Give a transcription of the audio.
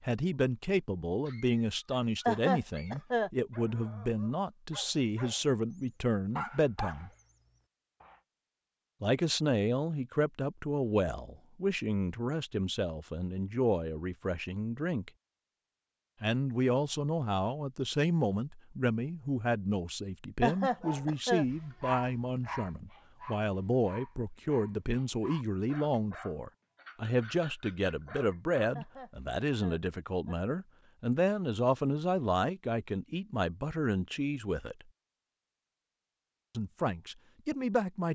Had he been capable of being astonished at anything, it would have been not to see his servant return at bedtime. Like a snail, he crept up to a well, wishing to rest himself and enjoy a refreshing drink. And we also know how, at the same moment, Remy, who had no safety pin, was received by Moncharmin, while a boy procured the pin so eagerly longed for. I have just to get a bit of bread, and that isn't a difficult matter, and then, as often as I like, I can eat my butter and cheese with it. Francs, give me back my